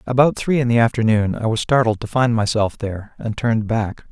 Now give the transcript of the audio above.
About 3 in the afternoon, I was startled to find myself there, and turned back.